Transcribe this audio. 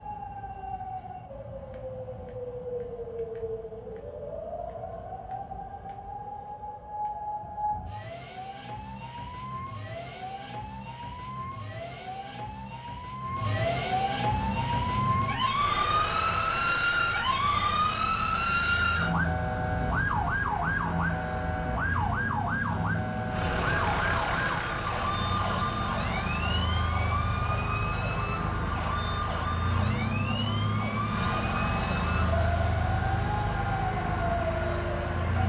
(no speech)